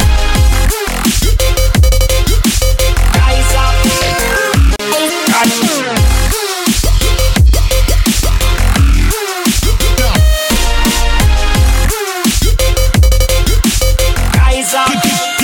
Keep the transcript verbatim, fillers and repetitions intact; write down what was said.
(no speech)